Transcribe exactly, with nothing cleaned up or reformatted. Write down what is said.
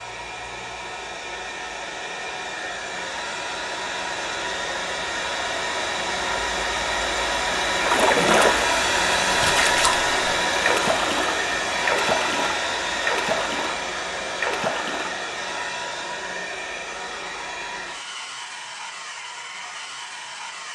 (no speech)